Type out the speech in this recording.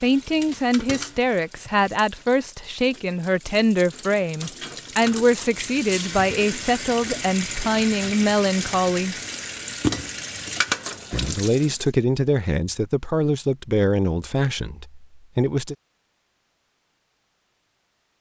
Faintings and hysterics had at first shaken her tender frame, and were succeeded by a settled and pining melancholy. The ladies took it into their heads that the parlours looked bare and old-fashioned, and it was